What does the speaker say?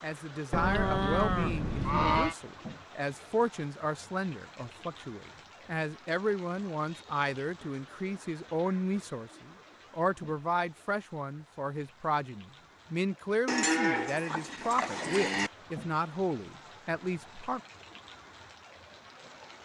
as the desire of well-being is universal, as fortunes are slender or fluctuate, as everyone wants either to increase his own resources or to provide fresh ones for his progeny. Men clearly see that it is profit which, if not wholly, at least partly,